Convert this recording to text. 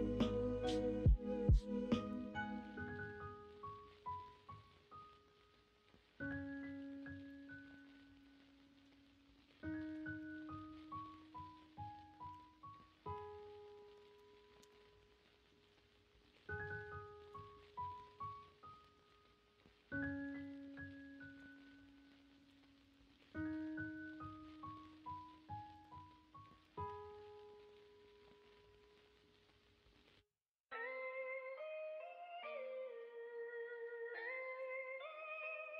(no speech)